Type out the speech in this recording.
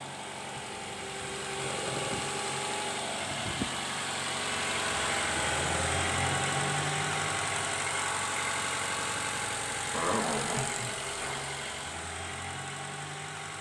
(no speech)